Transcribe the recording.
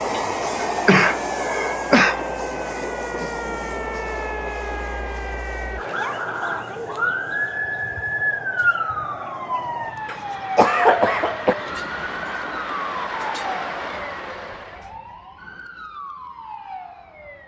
(no speech)